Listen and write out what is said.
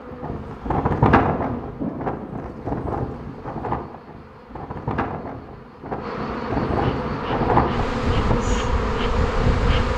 (no speech)